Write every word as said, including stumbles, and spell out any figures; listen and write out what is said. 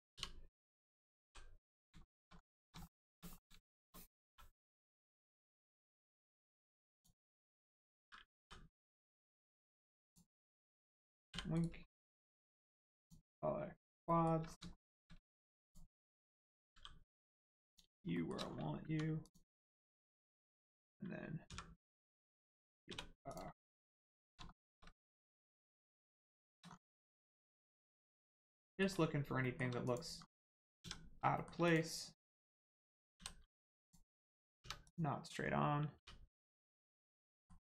Link, select quads, you where I want you, and then uh, just looking for anything that looks out of place, not straight on.